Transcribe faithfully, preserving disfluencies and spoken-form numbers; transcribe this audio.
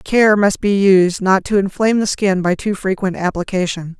Care must be used not to inflame the skin by too frequent application.